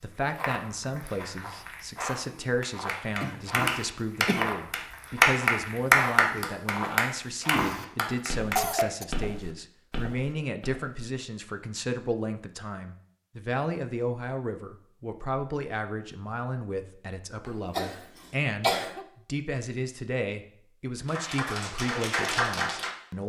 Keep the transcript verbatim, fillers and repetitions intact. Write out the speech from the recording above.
The fact that in some places successive terraces are found does not disprove the theory, because it is more than likely that when the ice receded, it did so in successive stages, remaining at different positions for a considerable length of time. The valley of the Ohio River will probably average a mile in width at its upper level, and, deep as it is today, it was much deeper in pre-glacial times.